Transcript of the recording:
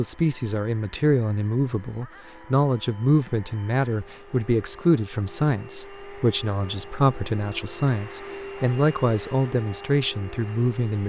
species are immaterial and immovable, knowledge of movement in matter would be excluded from science, which knowledge is proper to natural science, and likewise all demonstration through moving and